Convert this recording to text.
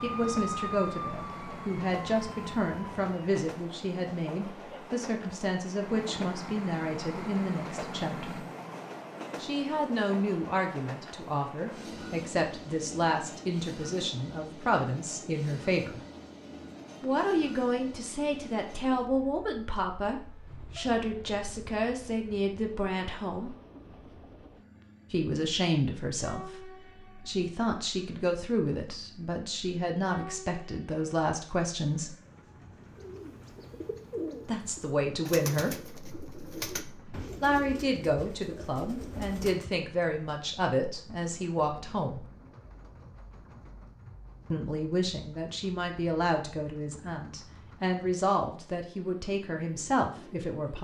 It was Mr. Gotobed, who had just returned from a visit which he had made, the circumstances of which must be narrated in the next chapter. She had no new argument to offer, except this last interposition of Providence in her favor. "What are you going to say to that terrible woman, Papa?" shuddered Jessica as they neared the Brant home. She was ashamed of herself. She thought she could go through with it, but she had not expected those last questions. That's the way to win her. Larry did go to the club, and did think very much of it as he walked home, wishing that she might be allowed to go to his aunt, and resolved that he would take her himself if it were possible.